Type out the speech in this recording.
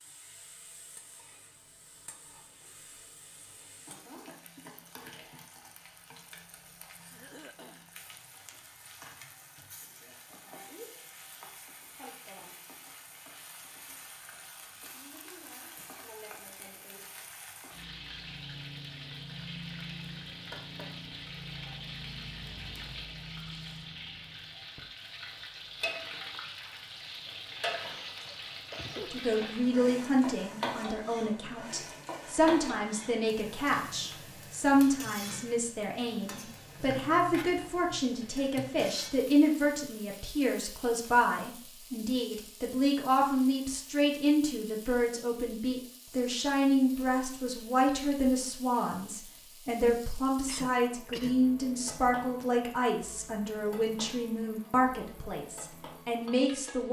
Go greedily hunting on their own account. Sometimes they make a catch, sometimes miss their aim, but have the good fortune to take a fish that inadvertently appears close by. Indeed, the bleak often leaped straight into the bird's open beak. Their shining breast was whiter than a swan's, and their plump sides gleamed and sparkled like ice under a wintry moon marketplace, and makes the